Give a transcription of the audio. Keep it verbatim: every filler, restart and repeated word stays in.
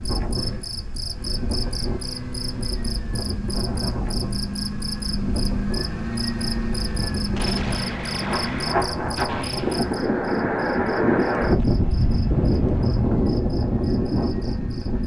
(no speech)